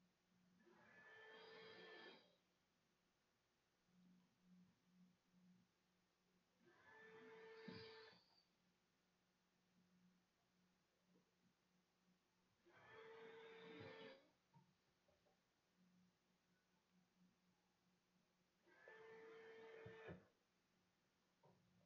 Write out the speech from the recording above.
(no speech)